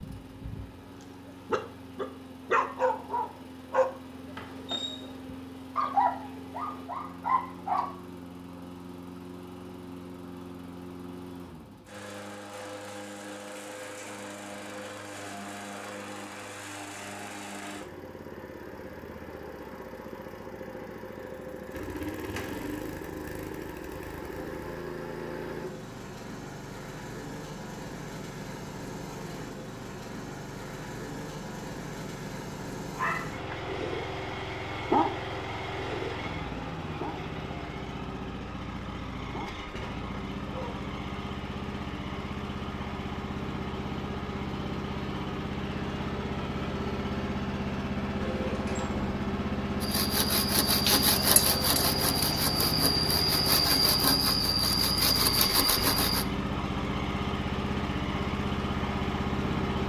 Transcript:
(no speech)